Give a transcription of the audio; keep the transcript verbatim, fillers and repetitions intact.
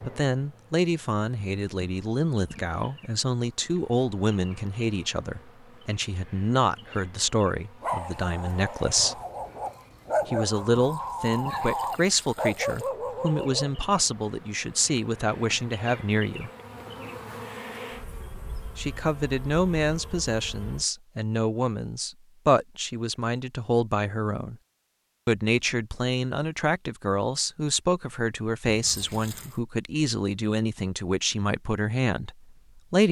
But then, Lady Fawn hated Lady Linlithgow, as only two old women can hate each other, and she had not heard the story of the diamond necklace. He was a little, thin, quick, graceful creature, whom it was impossible that you should see without wishing to have near you. She coveted no man's possessions, and no woman's, but she was minded to hold by her own. Good-natured, plain, unattractive girls, who spoke of her to her face as one who could easily do anything to which she might put her hand.